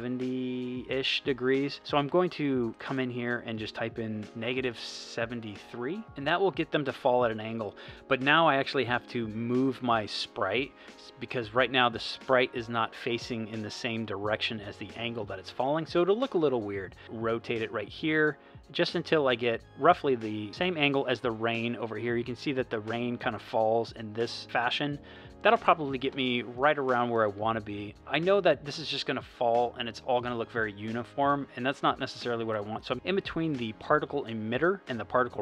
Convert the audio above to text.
70-ish degrees. So I'm going to come in here and just type in -73, and that will get them to fall at an angle. But now I actually have to move my sprite, because right now the sprite is not facing in the same direction as the angle that it's falling, so it'll look a little weird. Rotate it right here just until I get roughly the same angle as the rain over here. You can see that the rain kind of falls in this fashion. That'll probably get me right around where I want to be. I know that this is just going to fall and it's all going to look very uniform, and that's not necessarily what I want. So I'm in between the particle emitter and the particle